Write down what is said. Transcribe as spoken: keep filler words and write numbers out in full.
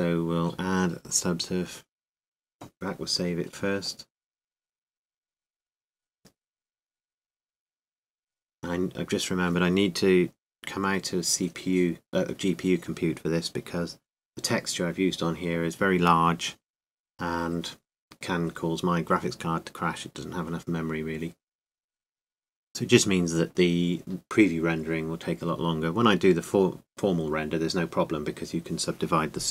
So we'll add the subsurf back, we'll save it first. And I've just remembered I need to come out of C P U, uh, G P U compute for this, because the texture I've used on here is very large and can cause my graphics card to crash. It doesn't have enough memory really. So it just means that the preview rendering will take a lot longer. When I do the for formal render, there's no problem because you can subdivide the